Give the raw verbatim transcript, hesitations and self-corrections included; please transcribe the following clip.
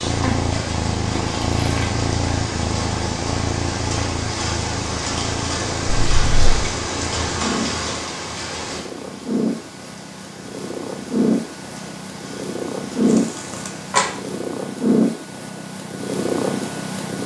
(no speech)